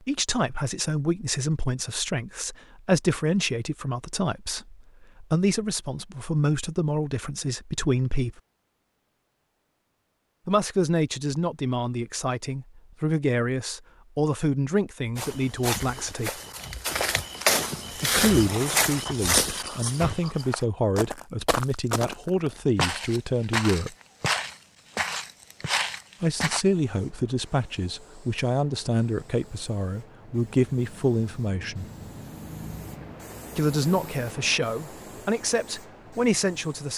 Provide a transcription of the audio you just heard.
Each type has its own weaknesses and points of strengths, as differentiated from other types, and these are responsible for most of the moral differences between people. The muscular's nature does not demand the exciting, the gregarious, or the food and drink things that lead towards laxity. The Cooleaders choose the least, and nothing can be so horrid as permitting that horde of thieves to return to Europe. I sincerely hope the dispatches, which I understand are at Cape Passaro, will give me full information. Killer does not care for show, and except when essential to the